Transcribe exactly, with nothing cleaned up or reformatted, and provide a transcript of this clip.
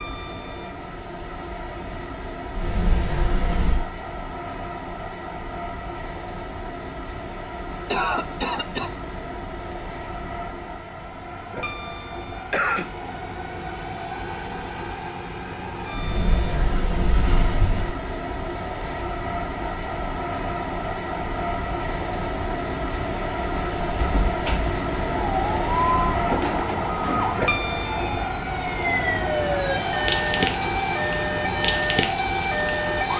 (no speech)